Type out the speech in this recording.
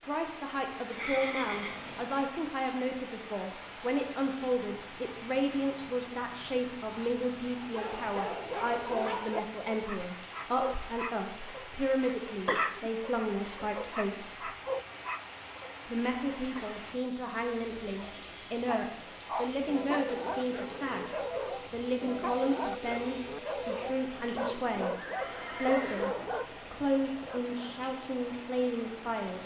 thrice the height of a tall man, as I think I have noted before, when it unfolded, its radiance was that shape of mingled beauty and power I call the metal embryo. Up and up, pyramidically, they flung their spiked hosts. The metal people seemed to hang limply, inert. The living girders seemed to sag, the living columns to bend, to droop and to sway, floating, clothed in shouting, flaming fires.